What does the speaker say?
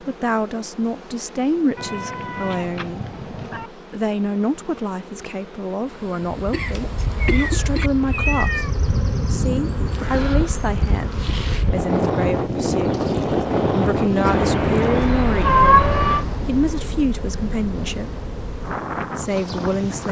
But thou dost not disdain riches, O Ione. They know not what life is capable of who are not wealthy. Do not struggle in my clasp. See, I release thy hand," resuming the grave pursuit, "and brooking neither superior nor equal." He admitted few to his companionship, save the willing slave